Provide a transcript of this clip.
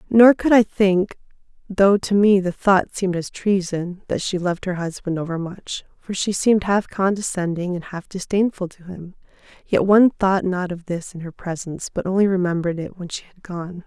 Nor could I think, though to me the thought seemed as treason, that she loved her husband overmuch, for she seemed half condescending and half disdainful to him. Yet one thought not of this in her presence, but only remembered it when she had gone.